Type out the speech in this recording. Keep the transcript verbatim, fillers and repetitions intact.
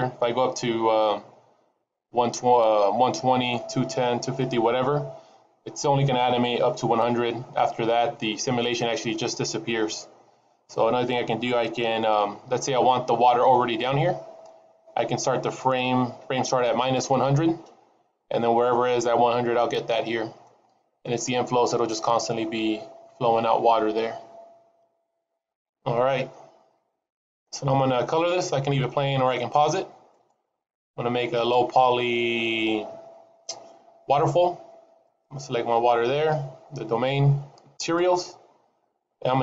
If I go up to uh, one twenty, two ten, two fifty, whatever, it's only going to animate up to one hundred. After that, the simulation actually just disappears. So another thing I can do, I can, um, let's say I want the water already down here. I can start the frame, frame start at minus one hundred, and then wherever it is at one hundred, I'll get that here. And it's the inflow, so it'll just constantly be flowing out water there. All right. So now I'm going to color this. I can leave it plain or I can pause it. I'm going to make a low poly waterfall. I'm going to select my water there, the domain, materials.